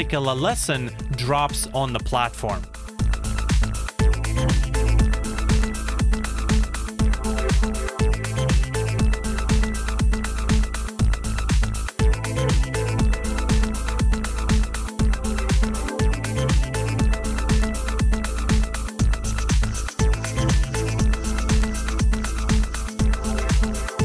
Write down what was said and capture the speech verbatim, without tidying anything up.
particular lesson drops on the platform.